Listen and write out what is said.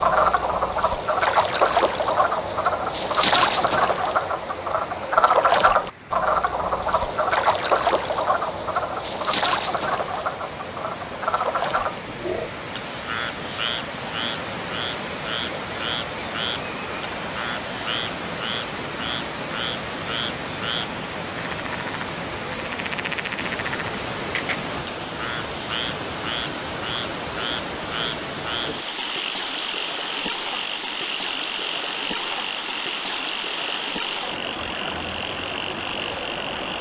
(no speech)